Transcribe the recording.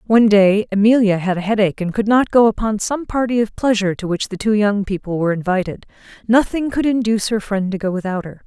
One day, Emilia had a headache and could not go upon some party of pleasure to which the two young people were invited. Nothing could induce her friend to go without her.